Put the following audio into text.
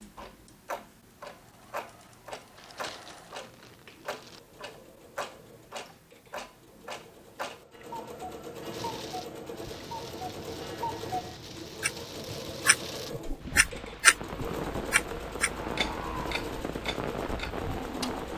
(no speech)